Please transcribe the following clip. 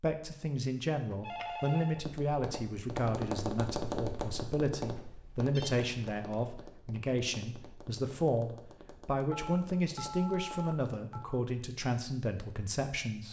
respect to things in general, unlimited reality was regarded as the matter of all possibility, the limitation thereof, negation, as the form by which one thing is distinguished from another according to transcendental conceptions.